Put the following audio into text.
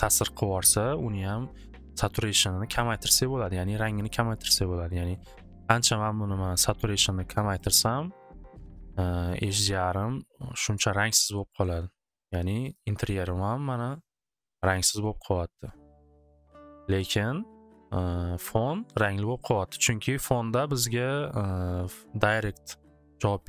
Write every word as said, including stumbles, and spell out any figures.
ta'sir qilib yuborsa, uni ham saturationini kamaytirsak bo'ladi, ya'ni rangini kamaytirsak bo'ladi. Ya'ni qancha men buni men saturationini kamaytirsam, H D R'im shuncha rangsiz bo'lib qoladi. Ya'ni interyerim ham mana rangsiz bo'lib qolyapti. Lekin fon rangli bo'lib qolyapti, chunki fonda bizga direct javob